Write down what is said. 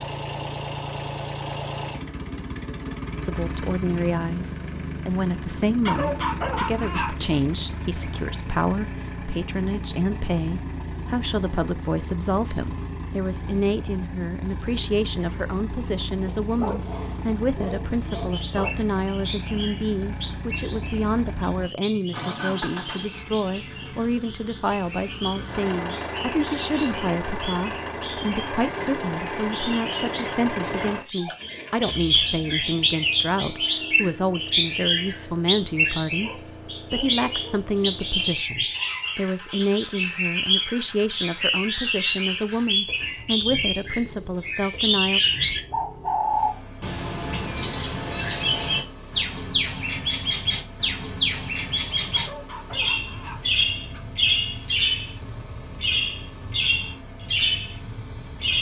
to ordinary eyes, and when at the same moment, together with the change, he secures power, patronage, and pay, how shall the public voice absolve him? There was innate in her an appreciation of her own position as a woman, and with it a principle of self-denial as a human being, which it was beyond the power of any Mrs. Roby to destroy or even to defile by small stains. "I think you should inquire, Papa, and be quite certain before you pronounce such a sentence against me." "I don't mean to say anything against Drought, who has always been a very useful man to your party, but he lacks something of the position." There was innate in her an appreciation of her own position as a woman, and with it a principle of self-denial.